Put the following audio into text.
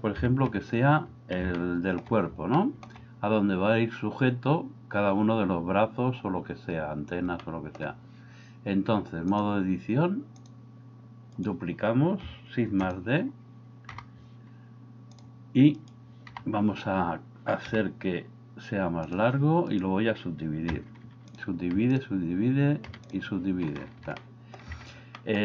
por ejemplo, que sea el del cuerpo, ¿no? A donde va a ir sujeto cada uno de los brazos o lo que sea, antenas o lo que sea. Entonces, modo de edición, duplicamos, Shift más D, y vamos a hacer que sea más largo y lo voy a subdividir. Subdivide, subdivide y subdivide.